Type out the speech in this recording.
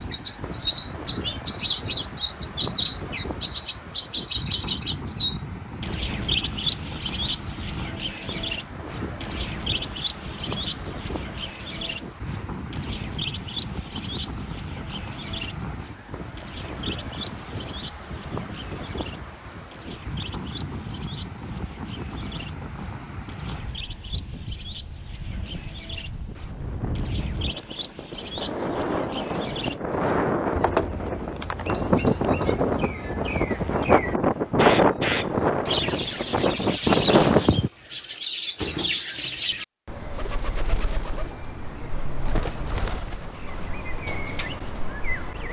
(no speech)